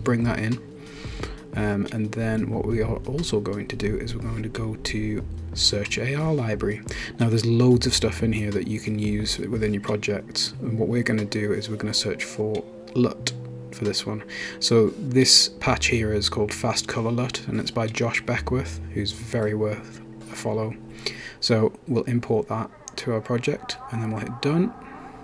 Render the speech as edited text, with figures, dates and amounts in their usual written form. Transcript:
bring that in. And then what we are also going to do is we're going to go to Search AR Library. Now there's loads of stuff in here that you can use within your projects, and what we're going to do is we're going to search for LUT for this one. So this patch here is called Fast Color LUT, and it's by Josh Beckwith, who's very worth a follow. So we'll import that to our project, and then we'll hit done.